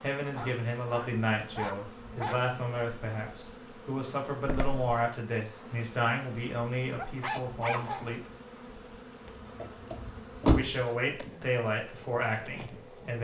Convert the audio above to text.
Heaven has given him a lovely night, Joe, his last on earth perhaps, who will suffer but little more after this, and his dying will be only a peaceful fallen asleep. We shall await daylight before acting, and